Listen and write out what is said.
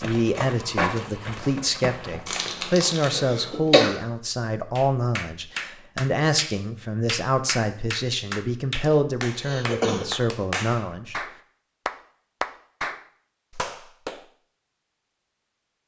the attitude of the complete skeptic, placing ourselves wholly outside all knowledge, and asking from this outside position to be compelled to return within the circle of knowledge.